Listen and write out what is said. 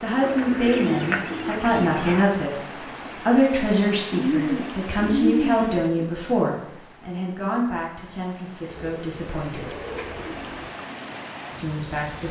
The Hudson's Bay men had thought nothing of this. Other treasure seekers had come to New Caledonia before and had gone back to San Francisco disappointed. Back